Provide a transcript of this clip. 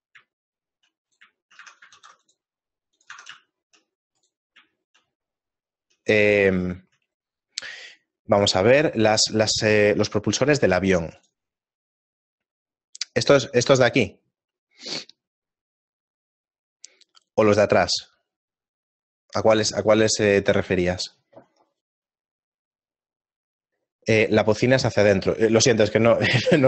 Vamos a ver los propulsores del avión. ¿Estos de aquí? ¿O los de atrás? ¿A cuáles te referías? La bocina es hacia adentro. Lo siento, es que no